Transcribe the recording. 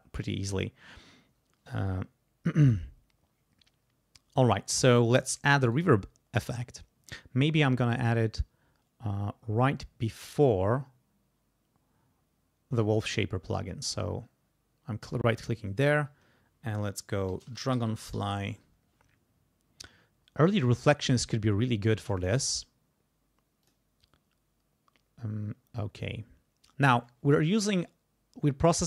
pretty easily. All right, so let's add a reverb effect. Maybe I'm going to add it right before the Wolf Shaper plugin. So I'm right-clicking there, and let's go Dragonfly. Early reflections could be really good for this. Okay. Now we're processing